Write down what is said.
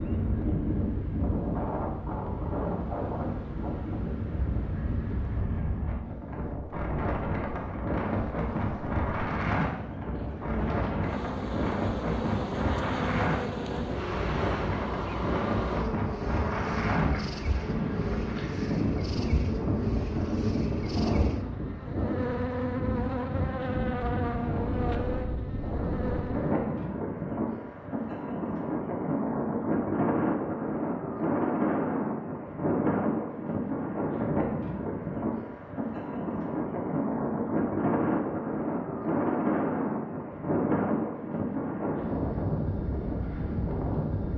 (no speech)